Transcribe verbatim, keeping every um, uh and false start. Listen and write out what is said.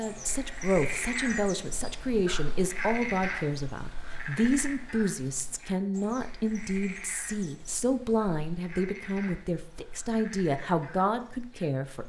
Uh, such growth, such embellishment, such creation is all God cares about. These enthusiasts cannot indeed see. So blind have they become with their fixed idea how God could care for